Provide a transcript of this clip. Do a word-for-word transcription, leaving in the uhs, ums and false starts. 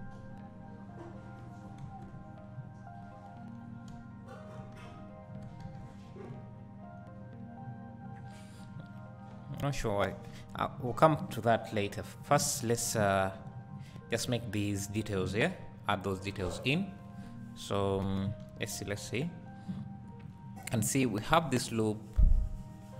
I'm not sure why. Uh, we'll come to that later. First, let's uh, just make these details here. Add those details in. So um, let's see. Let's see. And see, we have this loop